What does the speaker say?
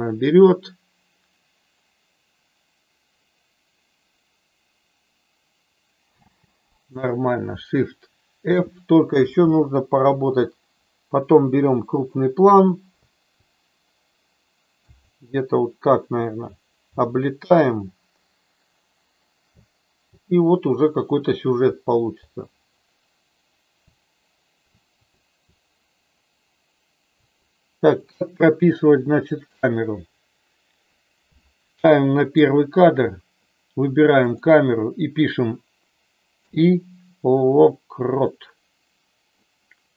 берет нормально, Shift F, только еще нужно поработать. Потом берем крупный план, где-то вот так, наверное, облетаем, и вот уже какой-то сюжет получится. Так, как прописывать, значит, камеру. Ставим на первый кадр, выбираем камеру и пишем и локрот.